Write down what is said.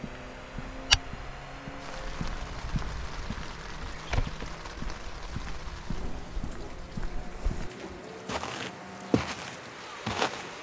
(no speech)